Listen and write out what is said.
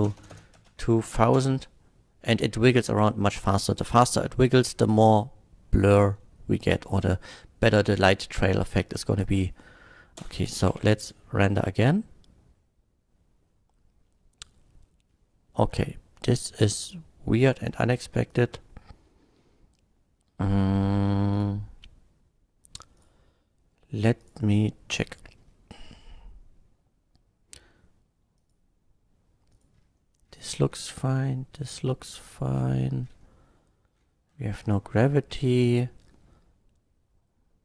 2000, and it wiggles around much faster. The faster it wiggles, the more blur we get, or the better the light trail effect is going to be. Okay, so let's render again. Okay, this is weird and unexpected. Let me check. This looks fine. This looks fine. We have no gravity.